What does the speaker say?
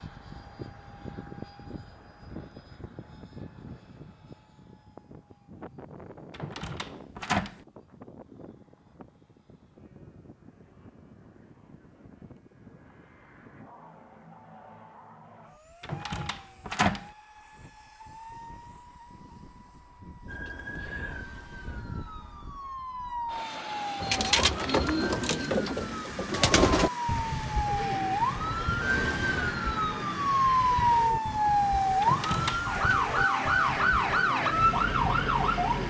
(no speech)